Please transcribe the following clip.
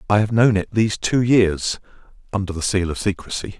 I have known it these 2 years under the seal of secrecy.